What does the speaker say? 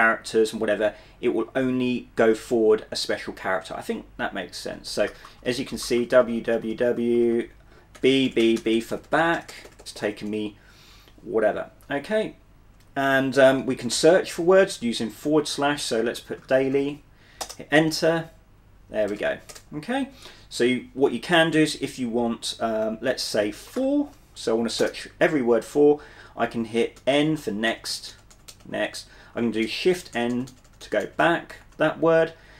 characters and whatever, it will only go forward a special character. I think that makes sense. So as you can see, www B for back. It's taken me whatever. Okay, and we can search for words using /. So let's put daily, hit enter. There we go. Okay, so what you can do is, if you want, let's say 4, so I want to search every word 4, I can hit N for next. I can do Shift N to go back that word,